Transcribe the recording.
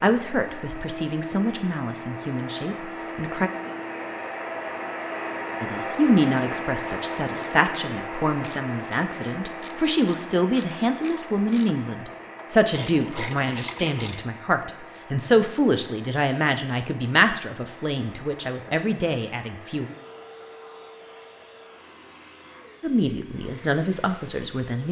I was hurt with perceiving so much malice in human shape, and cried, "Ladies, you need not express such satisfaction at poor Miss Emily's accident, for she will still be the handsomest woman in England." Such a dupe was my understanding to my heart, and so foolishly did I imagine I could be master of a flame to which I was every day adding fuel. Immediately, as none of his officers were then